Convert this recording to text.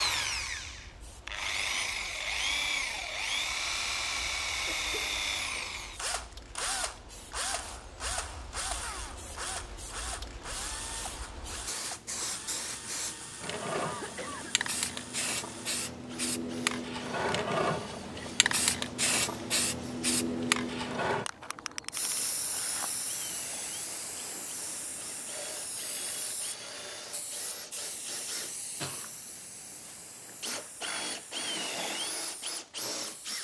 (no speech)